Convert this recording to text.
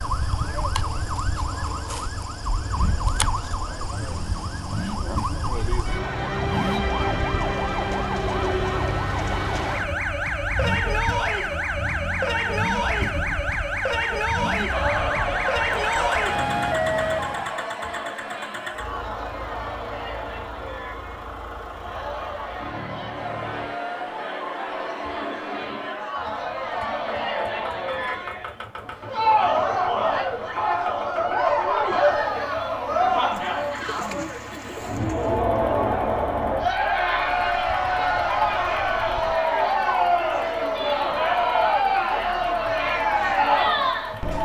(no speech)